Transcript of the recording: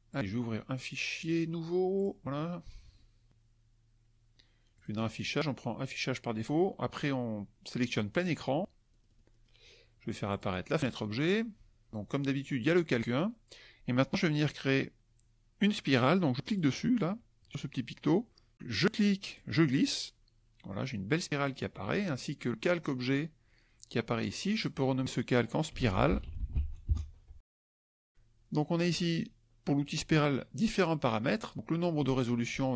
Allez, je vais ouvrir un fichier nouveau, voilà. Je vais dans affichage, on prend affichage par défaut, après on sélectionne plein écran. Je vais faire apparaître la fenêtre objet. Donc comme d'habitude, il y a le calque 1. Et maintenant, je vais venir créer une spirale, donc je clique dessus, là, sur ce petit picto. Je clique, je glisse. Voilà, j'ai une belle spirale qui apparaît, ainsi que le calque objet qui apparaît ici. Je peux renommer ce calque en spirale. Donc on a ici, pour l'outil spirale, différents paramètres. Donc le nombre de résolutions,